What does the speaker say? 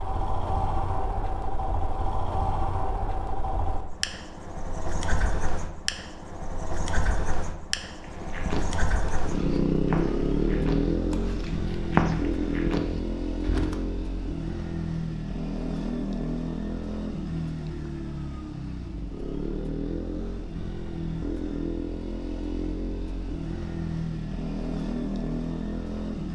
(no speech)